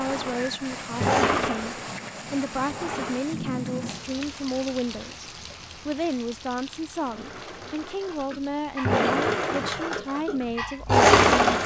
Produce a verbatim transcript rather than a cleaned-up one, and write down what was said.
Stars rose from the castle of the king, and the brightness of many candles streamed from all the windows. Within was dance and song, and King Waldemar and the young, richly attired maids of all came and